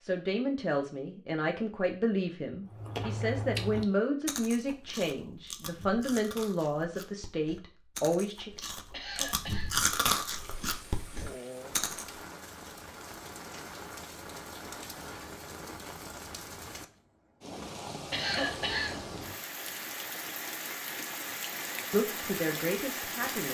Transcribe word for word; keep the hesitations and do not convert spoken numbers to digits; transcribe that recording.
So Damon tells me, and I can quite believe him, he says that when modes of music change, the fundamental laws of the state always change. Look to their greatest happiness.